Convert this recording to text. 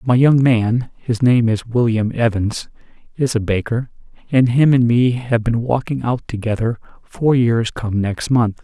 My young man, his name is William Evans, is a baker, and him and me have been walking out together 4 years come next month.